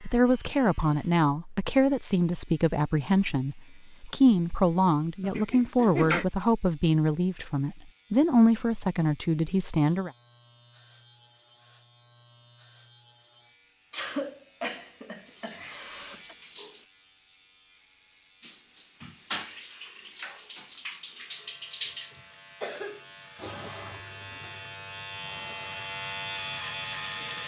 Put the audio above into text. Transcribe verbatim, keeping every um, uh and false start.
But there was care upon it now, a care that seemed to speak of apprehension, keen, prolonged, yet looking forward with a hope of being relieved from it. Then only for a second or two did he stand erect.